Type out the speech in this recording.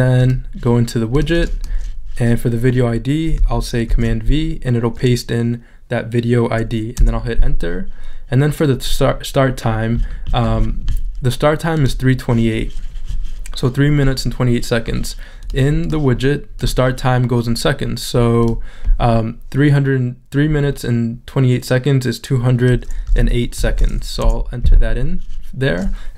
Then go into the widget, and for the video ID, I'll say Command V, and it'll paste in that video ID, and then I'll hit enter. And then for the start time, the start time is 3:28, so 3 minutes and 28 seconds. In the widget, the start time goes in seconds, so 3 minutes and 28 seconds is 208 seconds. So I'll enter that in there.